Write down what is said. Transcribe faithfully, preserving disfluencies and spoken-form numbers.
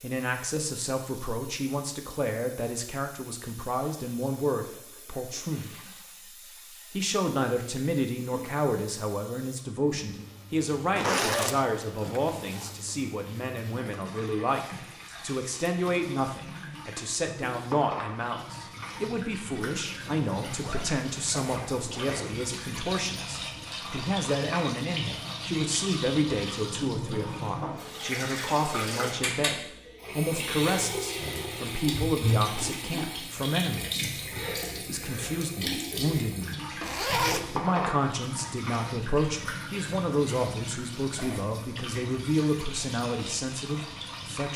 In an access of self-reproach, he once declared that his character was comprised in one word, poltroon. He showed neither timidity nor cowardice, however, in his devotion. He is a writer who desires above all things to see what men and women are really like, to extenuate nothing, and to set down naught in malice. It would be foolish, I know, to pretend to sum up Dostoevsky as a contortionist. He has that element in him. She would sleep every day till two or three o'clock. She had her coffee and lunch in bed. Almost caresses from people of the opposite camp, from enemies. This confused me, wounded me. But my conscience did not reproach me. He is one of those authors whose books we love because they reveal a personality sensitive,